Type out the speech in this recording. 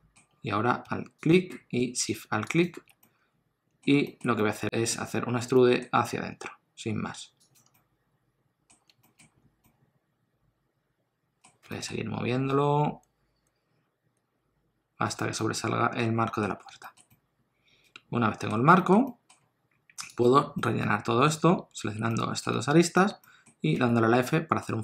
Y ahora al clic y shift al clic. Y lo que voy a hacer es hacer una extrude hacia adentro, sin más. Voy a seguir moviéndolo hasta que sobresalga el marco de la puerta. Una vez tengo el marco, puedo rellenar todo esto seleccionando estas dos aristas y dándole a la F para hacer un